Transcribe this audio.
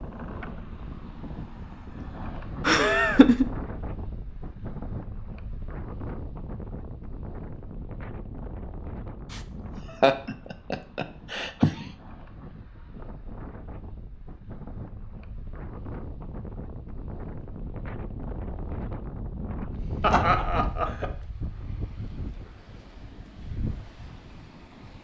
(no speech)